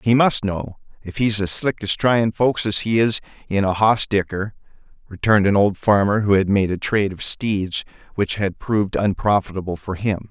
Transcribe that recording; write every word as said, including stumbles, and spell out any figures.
He must know, if he's as slick as trying folks as he is in a hoss dicker, returned an old farmer who had made a trade of steeds which had proved unprofitable for him.